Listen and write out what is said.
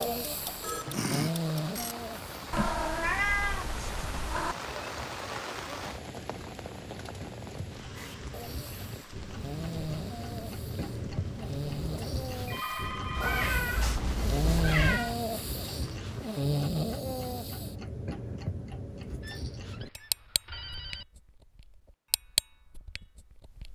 (no speech)